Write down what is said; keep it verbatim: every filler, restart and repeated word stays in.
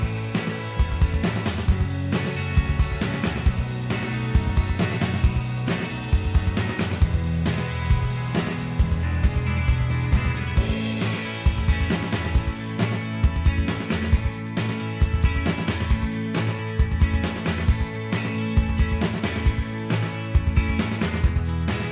(no speech)